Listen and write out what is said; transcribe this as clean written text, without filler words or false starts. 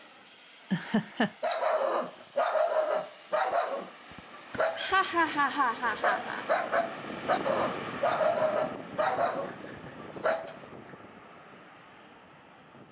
Ha ha ha ha ha ha ha.